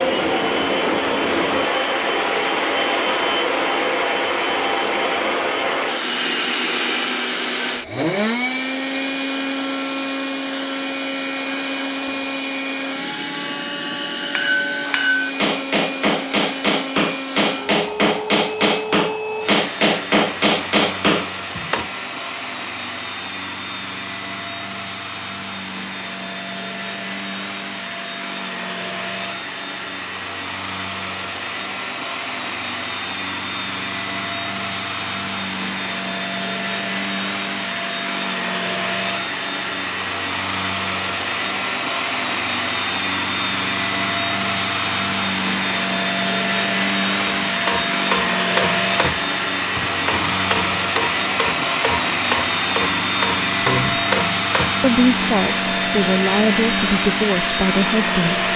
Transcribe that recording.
For these faults, they were liable to be divorced by their husbands.